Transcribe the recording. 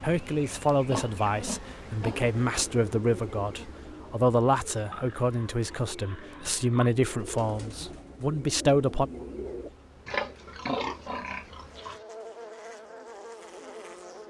Hercules followed this advice and became master of the river god, although the latter, according to his custom, assumed many different forms. One bestowed upon